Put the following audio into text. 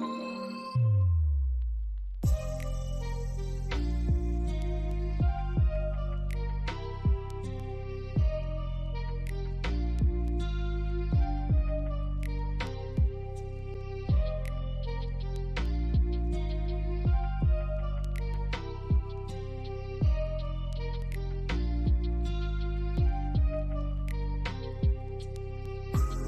(no speech)